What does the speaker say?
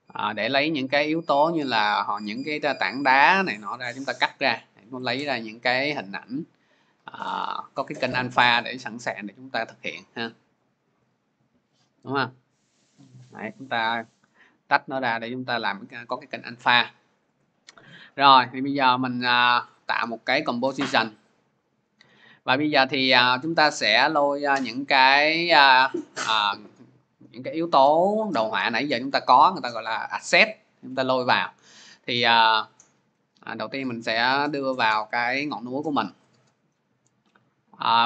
Để lấy những cái yếu tố như là những cái tảng đá này nọ ra, chúng ta cắt ra, lấy ra những cái hình ảnh có cái kênh alpha để sẵn sàng để chúng ta thực hiện ha, đúng không? Đấy, chúng ta tách nó ra để chúng ta làm có cái kênh alpha. Rồi thì bây giờ mình tạo một cái composition, và bây giờ thì chúng ta sẽ lôi những cái yếu tố đồ họa nãy giờ chúng ta có, người ta gọi là asset, chúng ta lôi vào. Thì đầu tiên mình sẽ đưa vào cái ngọn núi của mình.